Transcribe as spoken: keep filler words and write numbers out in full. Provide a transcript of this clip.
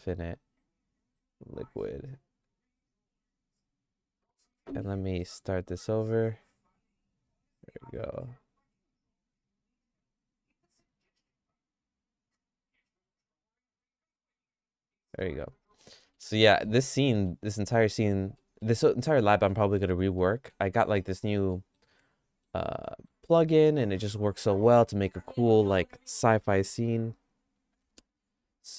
infinite liquid. And let me start this over. There we go. There you go. So yeah, this scene, this entire scene, this entire lab I'm probably going to rework. I got like this new uh, plugin and it just works so well to make a cool like sci-fi scene.